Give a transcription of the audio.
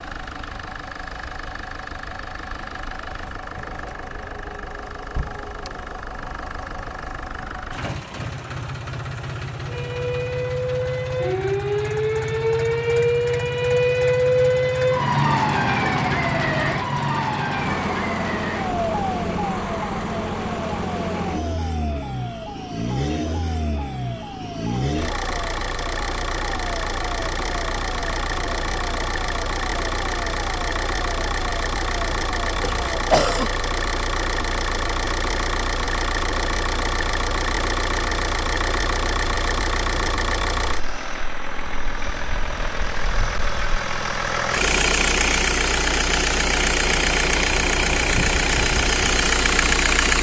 (no speech)